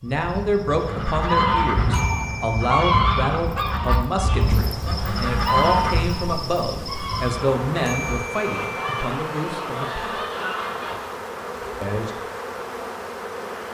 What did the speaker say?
Now there broke upon their ears a loud rattle of musketry, and it all came from above, as though men were fighting upon the roofs of the